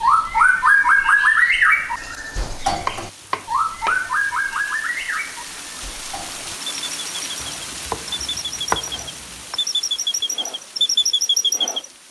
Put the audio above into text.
(no speech)